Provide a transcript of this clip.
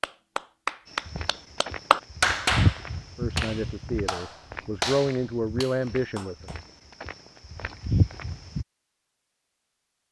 First night at the theater was growing into a real ambition with her.